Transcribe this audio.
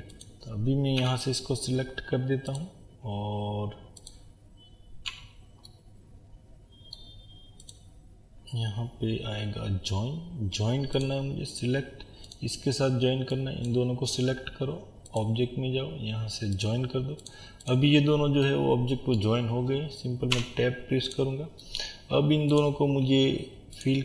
तो अभी मैं यहाँ से इसको सिलेक्ट कर देता हूँ और यहाँ पे आएगा ज्वाइन करना है मुझे, सिलेक्ट इसके साथ ज्वाइन करना है, इन दोनों को सिलेक्ट करो, ऑब्जेक्ट में जाओ, यहाँ से ज्वाइन कर दो। अभी ये दोनों जो है वो ऑब्जेक्ट को ज्वाइन हो गए। सिंपल मैं टैब प्रेस करूँगा। अब इन दोनों को मुझे फिल